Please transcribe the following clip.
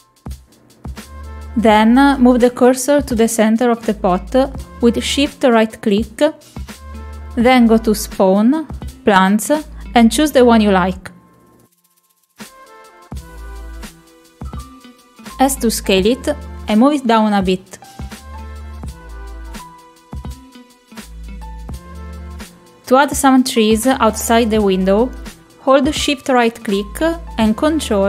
Then move the cursor to the center of the pot with Shift right click, then go to Spawn, Plants and choose the one you like. As to scale it, I move it down a bit. To add some trees outside the window, hold Shift right click and Ctrl